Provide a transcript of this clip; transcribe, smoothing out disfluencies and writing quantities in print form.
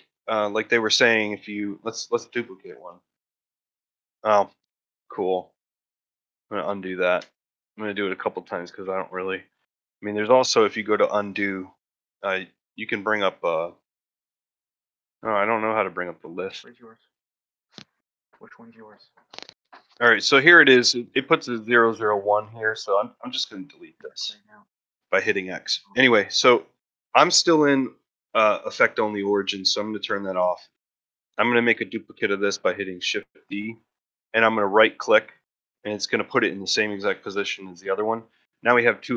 like they were saying, if you let's duplicate one. Oh, cool. I'm gonna undo that. I'm gonna do it a couple times because I don't really. I mean, there's also, if you go to undo, you can bring up. Oh, I don't know how to bring up the list. Where's yours? Which one's yours? All right, so here it is. It puts a 001 here, so I'm just gonna delete this by hitting X. Anyway, so I'm still in effect only origin, so I'm going to turn that off. I'm going to make a duplicate of this by hitting Shift D, and I'm going to right click, and it's going to put it in the same exact position as the other one. Now we have two